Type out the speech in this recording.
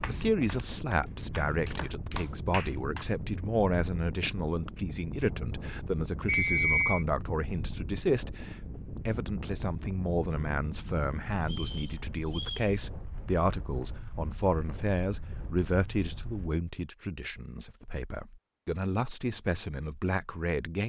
A series of slaps directed at the pig's body were accepted more as an additional and pleasing irritant than as a criticism of conduct or a hint to desist. Evidently something more than a man's firm hand was needed to deal with the case. The articles on foreign affairs reverted to the wonted traditions of the paper. A lusty specimen of black-red game